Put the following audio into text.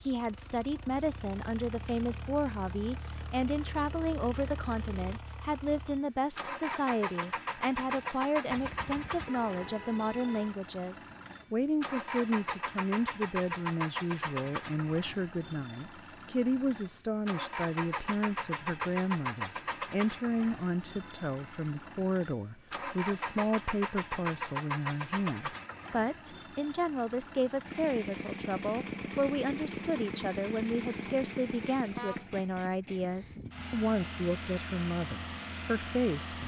He had studied medicine under the famous Boerhaave, and in traveling over the continent, had lived in the best society, and had acquired an extensive knowledge of the modern languages. Waiting for Sydney to come into the bedroom as usual and wish her good night, Kitty was astonished by the appearance of her grandmother, entering on tiptoe from the corridor with a small paper parcel in her hand. But, in general, this gave us very little trouble, for we understood each other when we had scarcely begun to explain our ideas. Once looked at her mother. Her face